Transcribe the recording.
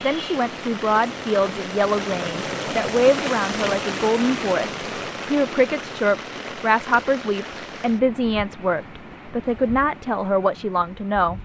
Then she went through broad fields of yellow grain that waved around her like a golden forest. Here crickets chirped, grasshoppers leaped, and busy ants worked, but they could not tell her what she longed to know.